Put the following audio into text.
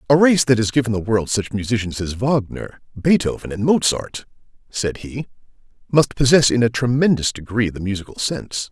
"A race that has given the world such musicians as Wagner, Beethoven, and Mozart," said he, "must possess in a tremendous degree the musical sense.